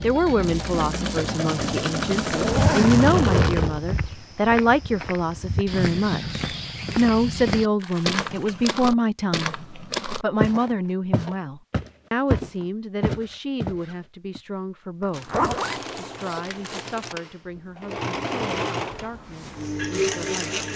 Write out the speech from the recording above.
There were women philosophers amongst the ancients, and you know, my dear mother, that I like your philosophy very much." "No," said the old woman, "it was before my time." But my mother knew him well. Now it seemed that it was she who would have to be strong for both, to strive and to suffer to bring her husband out of darkness into light.